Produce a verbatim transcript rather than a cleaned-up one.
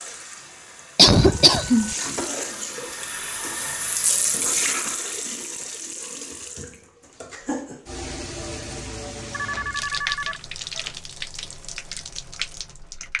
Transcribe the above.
(no speech)